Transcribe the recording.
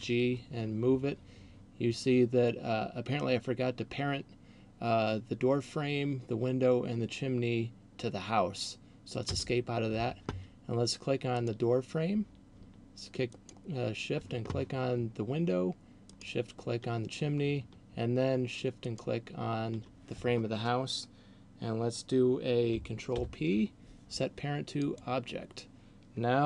G and move it, you see that apparently I forgot to parent the door frame, the window, and the chimney to the house. So let's escape out of that. And let's click on the door frame. Let's shift and click on the window, shift click on the chimney, and then shift and click on the frame of the house. And let's do a Control P, set parent to object. Now